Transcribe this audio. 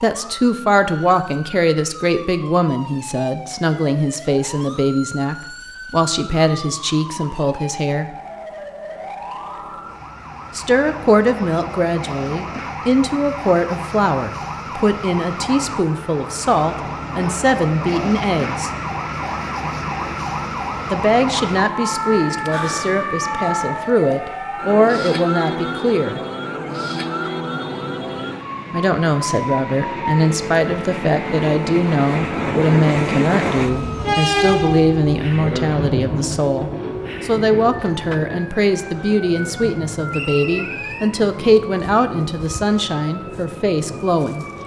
"That's too far to walk and carry this great big woman," he said, snuggling his face in the baby's neck, while she patted his cheeks and pulled his hair. Stir a quart of milk gradually into a quart of flour. Put in a teaspoonful of salt and 7 beaten eggs. The bag should not be squeezed while the syrup is passing through it, or it will not be clear. "I don't know," said Robert, "and in spite of the fact that I do know what a man cannot do, I still believe in the immortality of the soul." So they welcomed her and praised the beauty and sweetness of the baby until Kate went out into the sunshine, her face glowing.